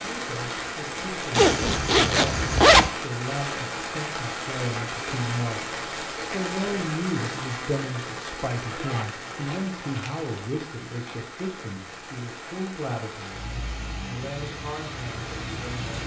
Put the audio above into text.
Spiky can. You want to see how risky it's a system is full-blooded.